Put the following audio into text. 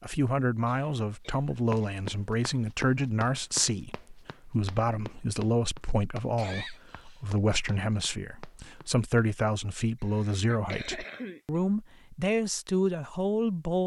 A few hundred miles of tumbled lowlands embracing the turgid Nares Sea, whose bottom is the lowest point of all of the Western Hemisphere, some 30,000 feet below the zero height. There stood a whole bowl